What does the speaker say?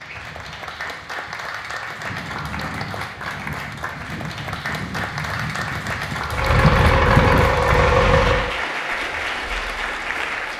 (no speech)